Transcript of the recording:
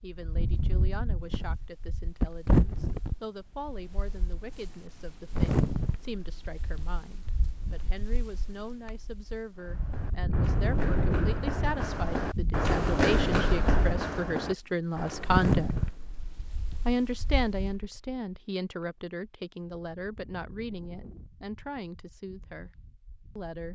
Even Lady Juliana was shocked at this intelligence, though the folly more than the wickedness of the thing seemed to strike her mind. But Henry was no nice observer, and was therefore completely satisfied with the disapprobation she expressed for her sister-in-law's conduct. "I understand, he interrupted her, taking the letter, but not reading it, and trying to soothe her. "Letter